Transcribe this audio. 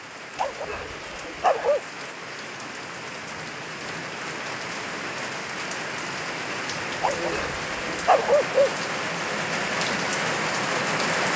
(no speech)